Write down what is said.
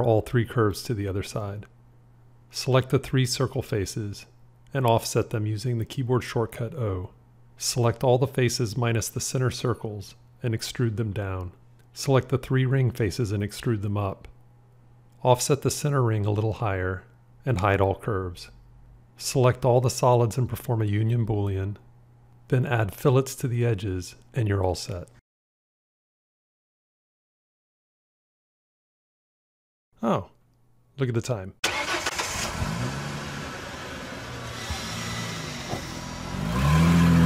all 3 curves to the other side. Select the 3 circle faces and offset them using the keyboard shortcut O. Select all the faces minus the center circles and extrude them down. Select the 3 ring faces and extrude them up. Offset the center ring a little higher and hide all curves. Select all the solids and perform a union boolean, then add fillets to the edges and you're all set. Oh, look at the time.